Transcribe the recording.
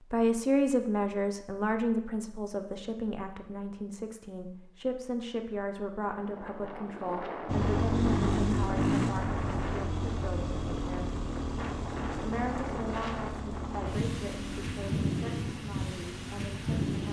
By a series of measures enlarging the principles of the Shipping Act of 1916, ships and shipyards were brought under public control, and the government was empowered to embark on shipbuilding in the air. America could now have by Great Britain to trade in certain commodities and